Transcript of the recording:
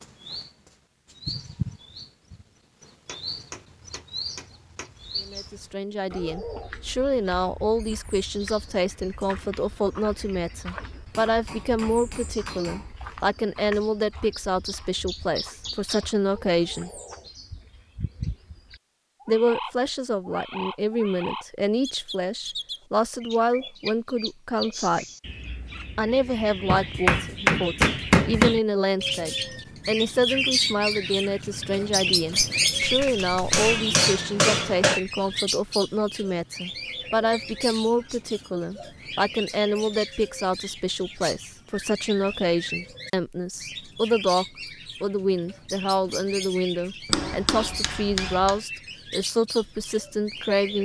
A strange idea. Surely now all these questions of taste and comfort or fault not to matter, but I've become more particular, like an animal that picks out a special place for such an occasion. There were flashes of lightning every minute, and each flash lasted while one could count 5. I never have liked water, even in a landscape. And he suddenly smiled again at a strange idea. Surely now all these questions of taste and comfort or fault not to matter, but I've become more particular, like an animal that picks out a special place for such an occasion. Dampness, or the dark, or the wind that howled under the window and tossed the trees, roused a sort of persistent craving